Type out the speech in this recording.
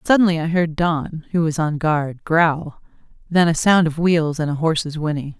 Suddenly I heard Don, who was on guard, growl, then a sound of wheels and a horse's whinny.